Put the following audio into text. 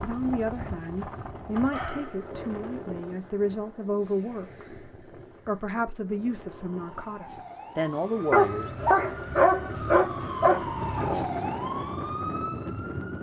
But on the other hand, they might take it too lightly as the result of overwork, or perhaps of the use of some narcotic. Then all the warriors